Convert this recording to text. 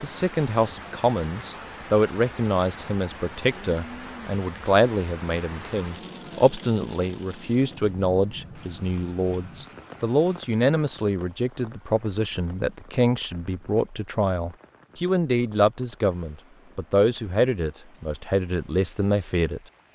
The second House of Commons, though it recognised him as protector and would gladly have made him king, obstinately refused to acknowledge his new lords. The Lords unanimously rejected the proposition that the king should be brought to trial. Hugh indeed loved his government, but those who hated it most hated it less than they feared it.